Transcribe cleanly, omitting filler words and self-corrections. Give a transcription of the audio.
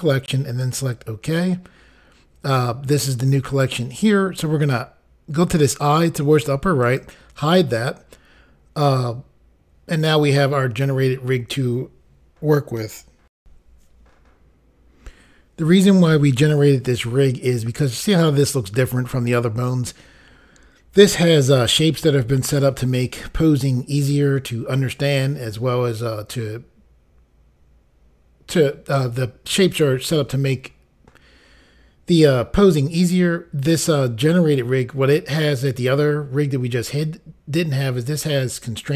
collection and then select OK. This is the new collection here. So we're going to go to this eye towards the upper right, hide that. And now we have our generated rig to work with. The reason why we generated this rig is because see how this looks different from the other bones? This has shapes that have been set up to make posing easier to understand, as well as the shapes are set up to make the posing easier. This generated rig, what it has that the other rig that we just hid didn't have, is this has constraints